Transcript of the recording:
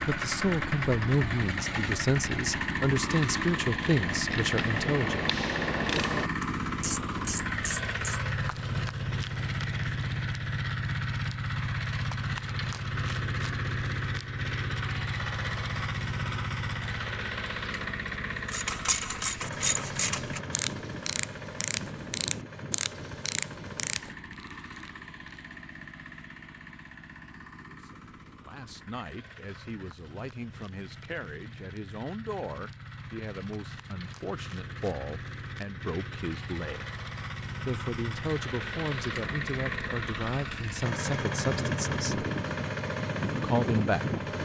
But the soul can by no means, through the senses, understand spiritual things which are intelligible. Last night, as he was alighting from his carriage at his own door, he had a most unfortunate fall and broke his leg. Therefore the intelligible forms of our intellect are derived from some separate substances. Call them back.